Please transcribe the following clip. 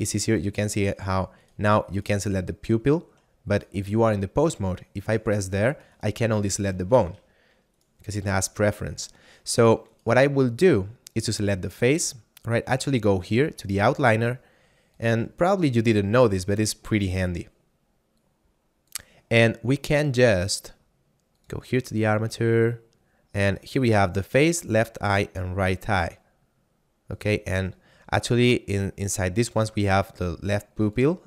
is easier. You can see how now you can select the pupil, but if you are in the pose mode, if I press there, I can only select the bone because it has preference. So what I will do is to select the face, right? Actually go here to the outliner, and probably you didn't know this, but it's pretty handy. And we can just go here to the armature, and here we have the face, left eye, and right eye. Okay, and actually inside this ones we have the left pupil